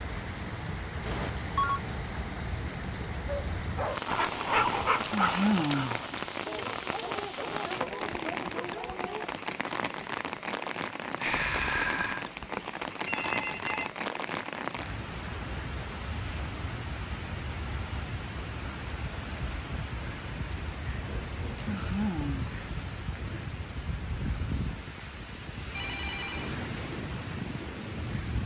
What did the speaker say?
(no speech)